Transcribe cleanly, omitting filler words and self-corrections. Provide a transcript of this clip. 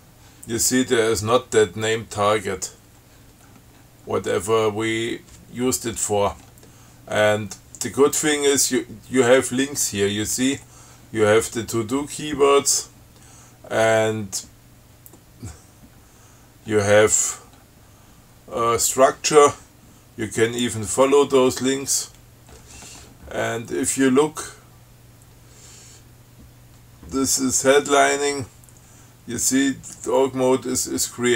You see, there is not that name target, whatever we used it for. And the good thing is you have links here. You see, you have the to-do keywords, and you have a structure. You can even follow those links. And if you look, this is headlining. You see, org mode is created.